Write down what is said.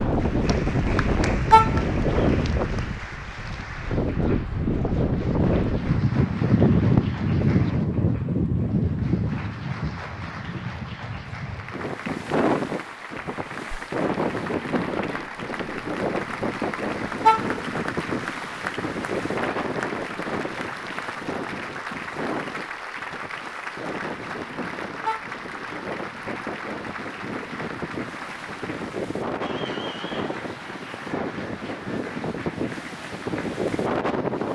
(no speech)